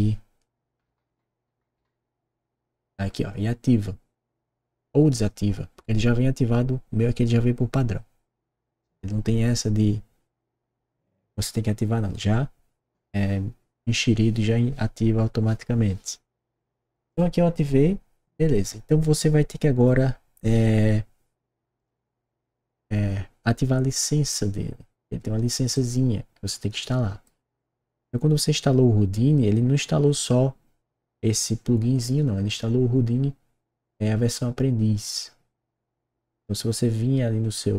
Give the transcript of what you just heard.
Aqui, ó, e ativa. Ou desativa. Porque ele já vem ativado, o meu aqui ele já veio por padrão. Ele não tem essa de você tem que ativar não. Já é enxerido e já ativa automaticamente. Então aqui eu ativei. Beleza. Então você vai ter que agora ativar a licença dele. Ele tem uma licençazinha que você tem que instalar. Então quando você instalou o Houdini, ele não instalou só esse pluginzinho não. Ele instalou o Houdini a versão aprendiz. Então se você vir ali no seu